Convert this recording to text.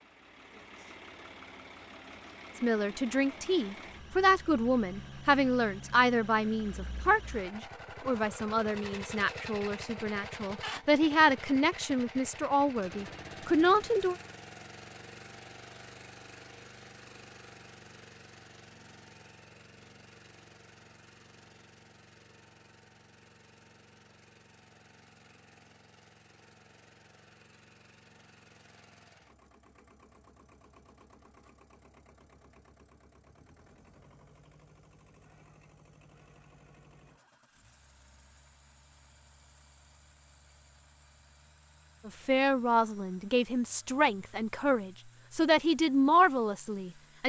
Miller to drink tea, for that good woman, having learnt either by means of Partridge, or by some other means natural or supernatural, that he had a connection with Mr Allworthy, could not endure the fair Rosalind gave him strength and courage, so that he did marvellously, and